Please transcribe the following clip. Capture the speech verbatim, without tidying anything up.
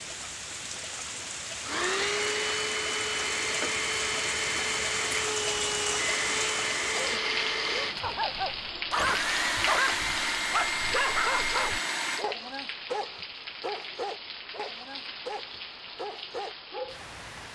(no speech)